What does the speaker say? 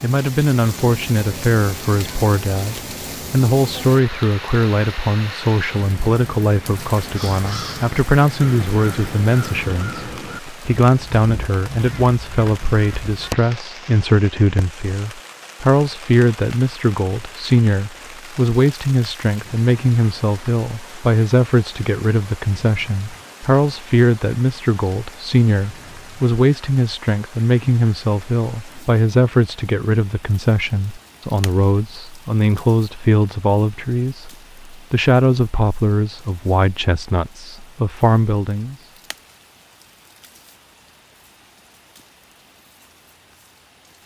It might have been an unfortunate affair for his poor dad, and the whole story threw a clear light upon the social and political life of Costaguana. After pronouncing these words with immense assurance, he glanced down at her and at once fell a prey to distress, incertitude, and fear. Charles feared that Mr. Gould, Sr., was wasting his strength and making himself ill by his efforts to get rid of the concession. Charles feared that Mr. Gould, Sr., was wasting his strength and making himself ill by his efforts to get rid of the concession. On the roads, on the enclosed fields of olive trees, the shadows of poplars, of wide chestnuts, of farm buildings,